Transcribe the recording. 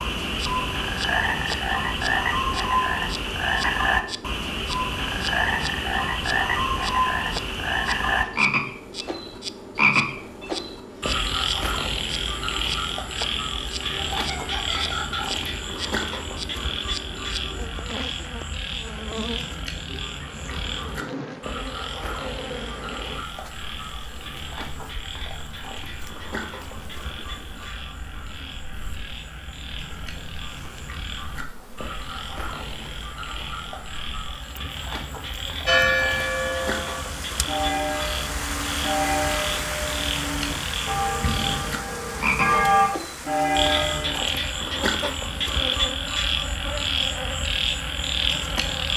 (no speech)